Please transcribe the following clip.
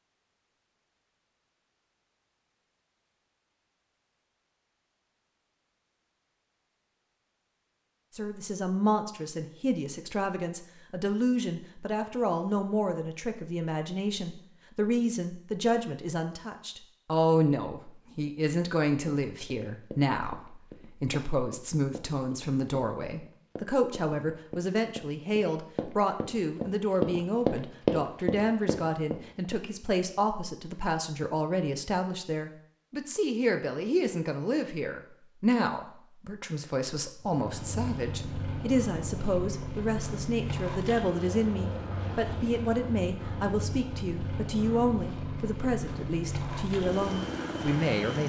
Sir, this is a monstrous and hideous extravagance, a delusion, but after all no more than a trick of the imagination. The reason, the judgment is untouched. Oh no, he isn't going to live here, now, interposed smooth tones from the doorway. The coach, however, was eventually hailed, brought to, and the door being opened, Dr. Danvers got in and took his place opposite to the passenger already established there. But see here, Billy, he isn't going to live here. Now. Bertram's voice was almost savage. It is, I suppose, the restless nature of the devil that is in me. But be it what it may, I will speak to you, but to you only, for the present at least, to you alone. We may or may